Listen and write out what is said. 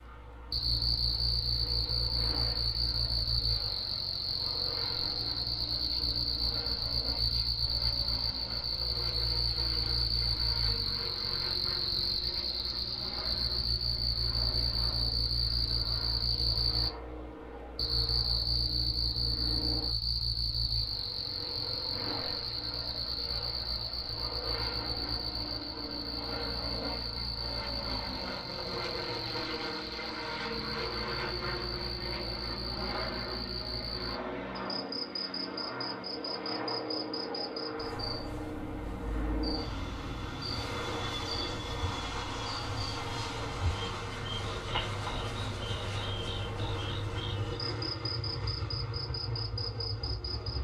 (no speech)